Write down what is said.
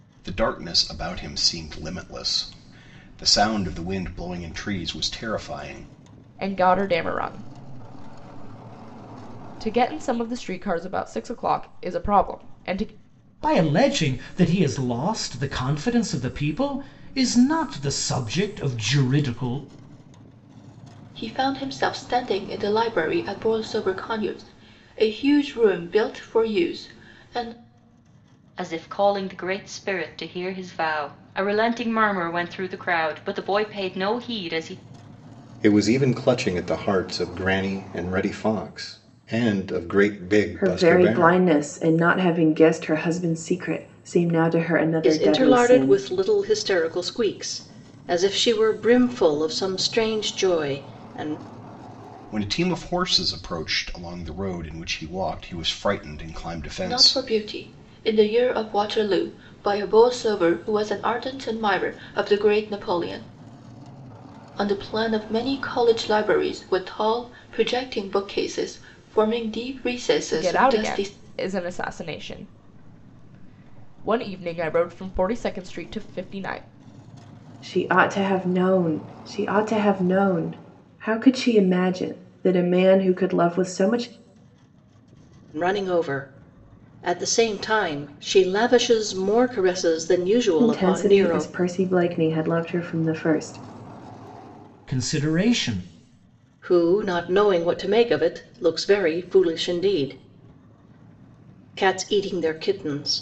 The darkness about him seemed limitless. The sound of the wind blowing in trees was terrifying. And Götterdammerung. To get in some of the streetcars about 6 o'clock is a problem, and by alleging that he has lost the confidence of the people is not the subject of juridical. He found himself standing in the library at Borlsover-Conyers, a huge room built for use, and as if calling the Great Spirit to hear his vow, a relenting murmur went through the crowd, but the boy paid no heed as he... It was even clutching at the hearts of Granny and Reddy Fox, and of great big Buster Bear. Her very blindness and not having guessed her husband's secret seemed now to her another deadly sin. Is interlarded with little hysterical squeaks, as if she were brimful of some strange joy, and... When a team of horses approached along the road in which he walked, he was frightened and climbed a fence. Not for beauty. In the year of Waterloo, by a Bolsover who was an ardent admirer of the great Napoleon. On the plan of many college libraries with tall, projecting bookcases forming deep recesses. Get out again is an assassination. One evening I rode from 42nd Street to 59th. She ought to have known. She ought to have known. How could she imagine that a man who could love with so much... running over. At the same time, she lavishes more caresses than usual upon Nero. As Percy Blakeney had loved her from the first. Consideration. Who, not knowing what to make of it, looks very foolish indeed. Cats eating their kittens.